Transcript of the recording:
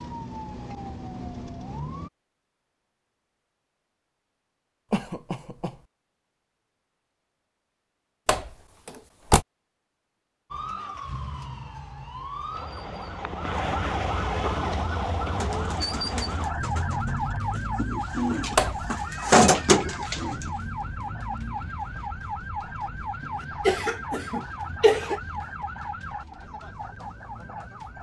(no speech)